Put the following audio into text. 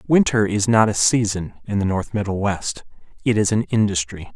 Winter is not a season in the North Middle West. It is an industry.